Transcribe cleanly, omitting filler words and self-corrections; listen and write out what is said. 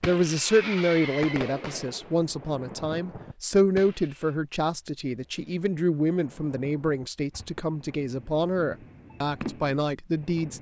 There was a certain married lady at Ephesus, once upon a time, so noted for her chastity that she even drew women from the neighboring states to come to gaze upon her. Act by night, the deeds